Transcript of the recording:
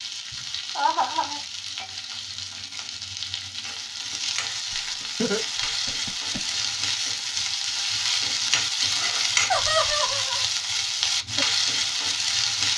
(no speech)